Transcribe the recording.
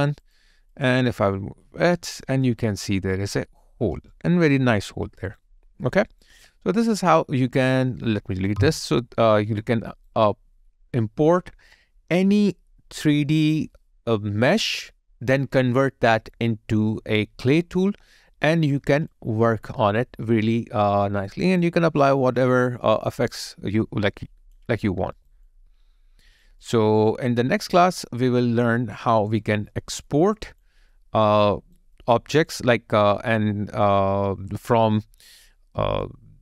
and if I will move it, and you can see there is a hole, and very nice hole there. Okay, so this is how you can, let me delete this. So you can import any 3D mesh, then convert that into a clay tool, and you can work on it really nicely, and you can apply whatever effects you like you want. So in the next class, we will learn how we can export objects like from